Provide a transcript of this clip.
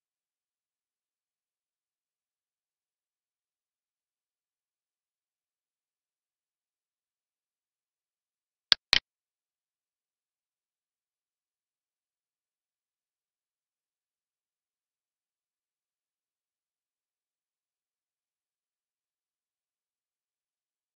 (no speech)